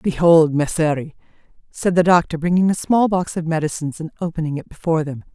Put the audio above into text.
"Behold, Messeri," said the doctor, bringing a small box of medicines and opening it before them.